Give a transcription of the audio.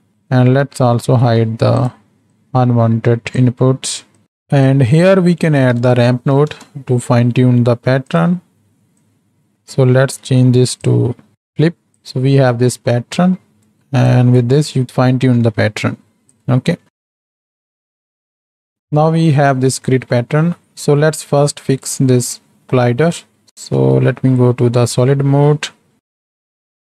and let's also hide the unwanted inputs. And here we can add the ramp node to fine-tune the pattern. So let's change this to flip. So we have this pattern, and with this you fine-tune the pattern. Okay, now we have this grid pattern. So let's first fix this collider. So let me go to the solid mode,